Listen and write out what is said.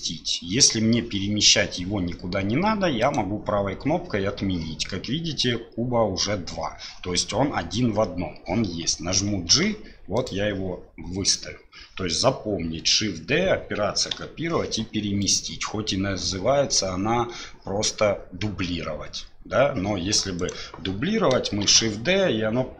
Если мне перемещать его никуда не надо, я могу правой кнопкой отменить. Как видите, куба уже 2. То есть он один в одном. Он есть. Нажму G, вот я его выставил. То есть запомнить Shift-D, операция копировать и переместить. Хоть и называется она просто дублировать. Да? Но если бы дублировать, мы Shift-D, и оно